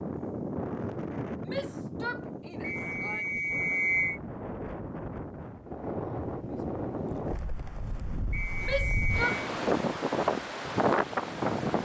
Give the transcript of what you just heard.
Mr. Penis Mr.